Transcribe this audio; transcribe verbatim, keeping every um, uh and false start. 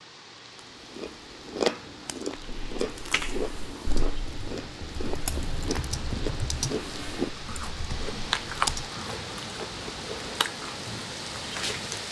(no speech)